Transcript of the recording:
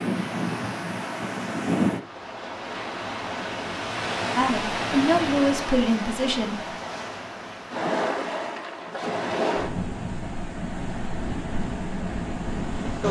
And now Lewis put it in position.